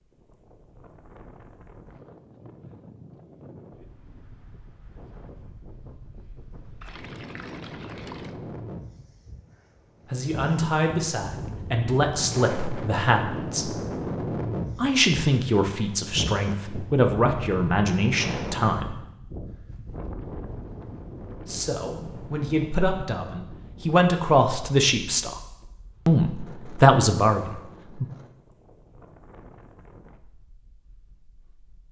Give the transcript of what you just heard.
As he untied the sack and let slip the hands. I should think your feats of strength would have wrecked your imagination in time. So, when he had put up Dobbin, he went across to the sheep stall. That was a bargain.